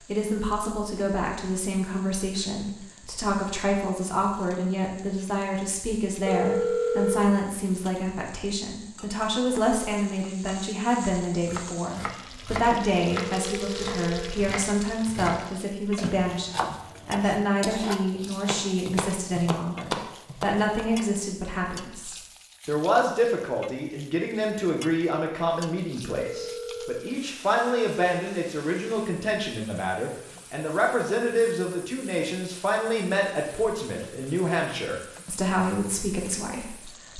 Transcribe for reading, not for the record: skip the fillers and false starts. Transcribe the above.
It is impossible to go back to the same conversation. To talk of trifles is awkward, and yet the desire to speak is there, and silence seems like affectation. Natasha was less animated than she had been the day before, but that day, as he looked at her, Pierre sometimes felt as if he was vanishing, and that neither he nor she existed any longer, that nothing existed but happiness. There was difficulty in getting them to agree on a common meeting place, but each finally abandoned its original contention in the matter, and the representatives of the two nations finally met at Portsmouth in New Hampshire. As to how he would speak of his wife.